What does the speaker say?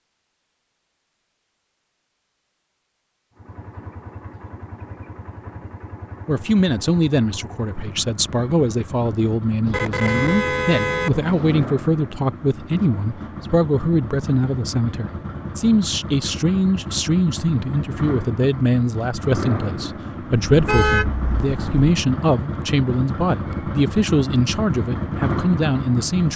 For a few minutes, only then, Mr. Quarterpage, said Spargo as they followed the old man into his own room. Then, without waiting for further talk with anyone, Spargo hurried Breton out of the cemetery. It seems a strange thing to interfere with a dead man's last resting place. A dreadful thing. The exhumation of Chamberlain's body. The officials in charge of it have come down in the same